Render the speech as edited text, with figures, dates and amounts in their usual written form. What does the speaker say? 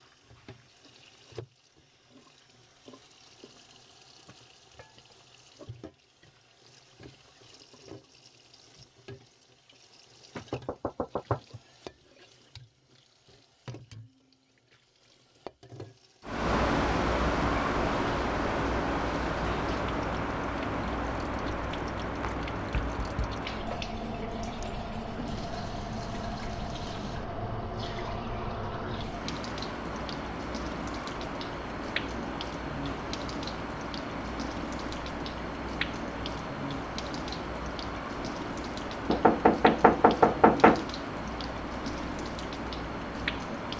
(no speech)